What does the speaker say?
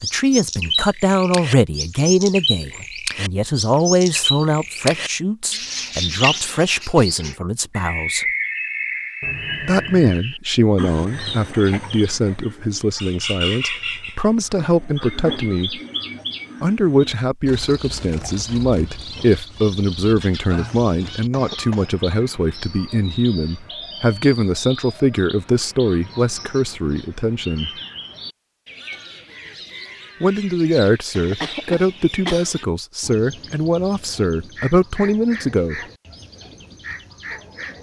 The tree has been cut down already again and again, and yet has always thrown out fresh shoots and dropped fresh poison from its boughs. That man, she went on, after the ascent of his listening silence, promised to help and protect me, under which happier circumstances you might, if of an observing turn of mind and not too much of a housewife to be inhuman, have given the central figure of this story less cursory attention. Went into the yard, sir, got out the 2 bicycles, sir, and went off, sir, about 20 minutes ago.